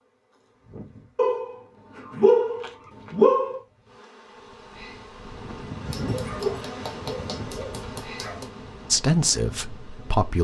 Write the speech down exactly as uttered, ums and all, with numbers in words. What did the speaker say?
Extensive population.